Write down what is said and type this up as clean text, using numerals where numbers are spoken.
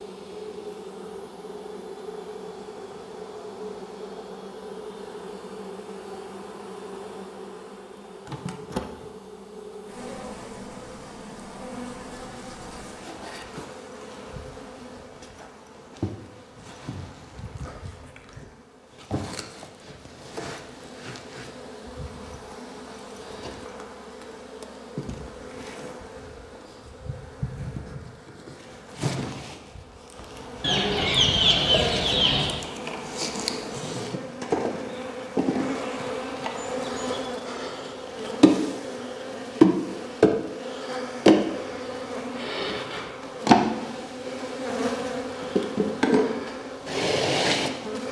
(no speech)